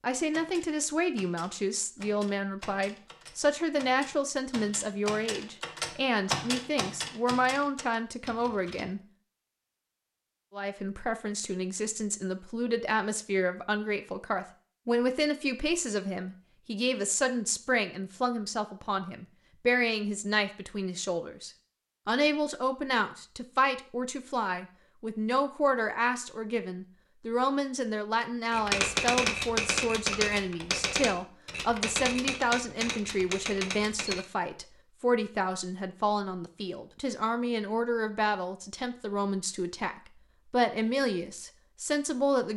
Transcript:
"I say nothing to dissuade you, Malchus," the old man replied. "Such are the natural sentiments of your age, and, methinks, were my own time to come over again, life in preference to an existence in the polluted atmosphere of ungrateful Carth." When within a few paces of him, he gave a sudden spring and flung himself upon him, burying his knife between his shoulders. Unable to open out, to fight, or to fly, with no quarter asked or given, the Romans and their Latin allies fell before the swords of their enemies, till, of the 70,000 infantry which had advanced to the fight, 40,000 had fallen on the field. His army in order of battle to tempt the Romans to attack. But Emilius, sensible that the